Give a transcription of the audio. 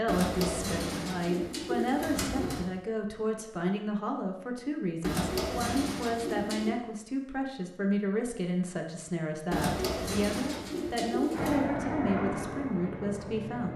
Whenever step did I go towards finding the hollow for 2 reasons. One was that my neck was too precious for me to risk it in such a snare as that. The other, that no one could ever tell me where the spring root was to be found.